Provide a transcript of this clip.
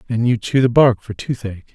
and you chew the bark for toothache.